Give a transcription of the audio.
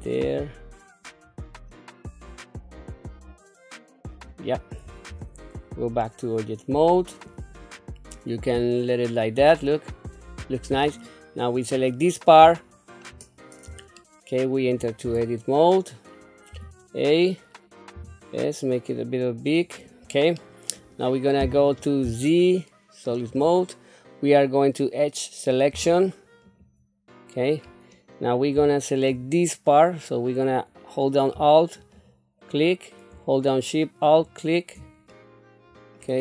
there. Yep. Go back to widget mode. You can let it like that. Look, looks nice. Now we select this part. Okay, we enter to edit mode. Yes, make it a bit big. Okay, now we're gonna go to Z solid mode. We are going to edge selection. Okay, now we're gonna select this part. So we're gonna hold down Alt, click, hold down Shift, Alt, click.